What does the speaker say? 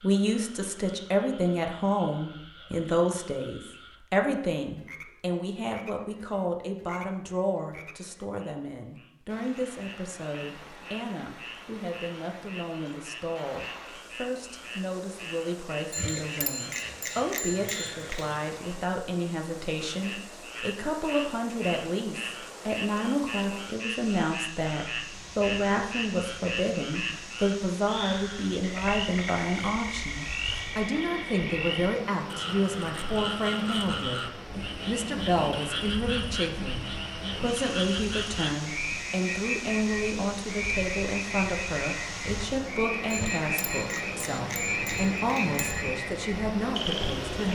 We used to stitch everything at home in those days, everything, and we had what we called a bottom drawer to store them in. During this episode, Anna, who had been left alone in the stall, first noticed Willie Price in the room. "Oh, Beatrice," replied without any hesitation, "a couple of hundred at least." At 9 o'clock, it was announced that, though raffling was forbidden, the bazaar would be enlivened by an auction. I do not think they were very apt to do as my poor friend Hal did. Mr. Bell was inwardly chafing. Presently he returned, and threw angrily onto the table in front of her a checkbook and passbook, and almost wished that she had not proposed her